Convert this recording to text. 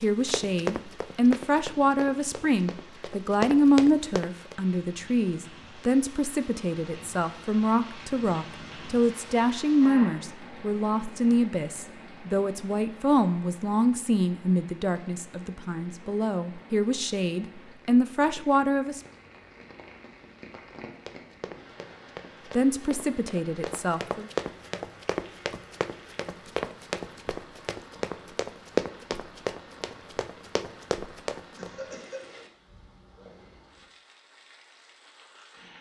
Here was shade, and the fresh water of a spring that, gliding among the turf under the trees, thence precipitated itself from rock to rock till its dashing murmurs were lost in the abyss, though its white foam was long seen amid the darkness of the pines below. Here was shade, and the fresh water of a spring thence precipitated itself